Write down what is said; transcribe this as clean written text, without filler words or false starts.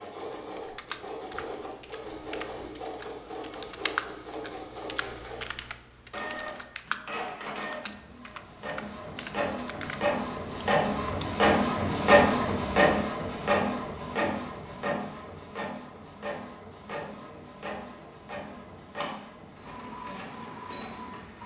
(no speech)